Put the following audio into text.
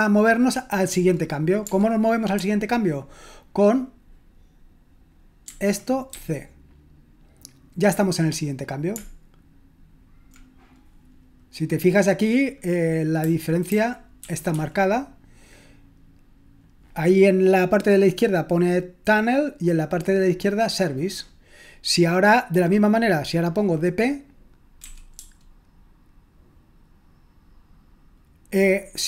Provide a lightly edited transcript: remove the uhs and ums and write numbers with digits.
a movernos al siguiente cambio. ¿Cómo nos movemos al siguiente cambio? Con esto C. Ya estamos en el siguiente cambio. Si te fijas aquí, la diferencia está marcada. Ahí en la parte de la izquierda pone Tunnel y en la parte de la izquierda Service. Si ahora, de la misma manera, si ahora pongo DP,